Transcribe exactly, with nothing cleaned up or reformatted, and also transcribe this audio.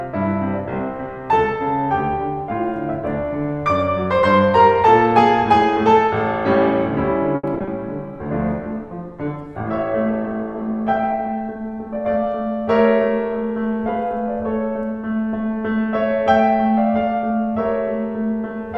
(no speech)